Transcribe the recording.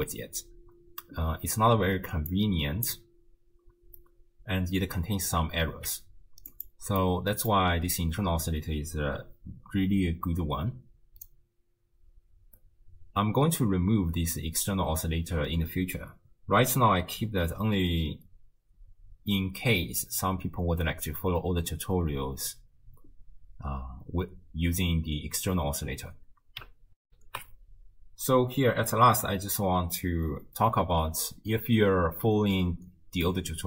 with it. It's not very convenient, and it contains some errors. So that's why this internal oscillator is really a good one. I'm going to remove this external oscillator in the future. Right now, I keep that only in case some people would like to follow all the tutorials using the external oscillator. So here at last, I just want to talk about if you're following the other tutorials.